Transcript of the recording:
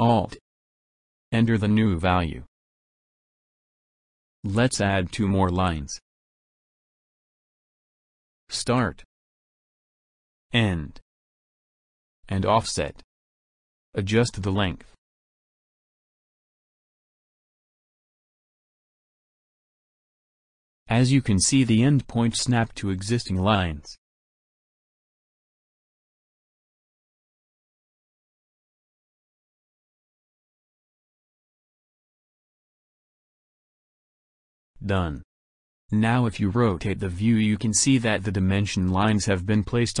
Alt. Enter the new value. Let's add 2 more lines. Start, end, and offset. Adjust the length. As you can see, the endpoint snapped to existing lines. Done. Now if you rotate the view, you can see that the dimension lines have been placed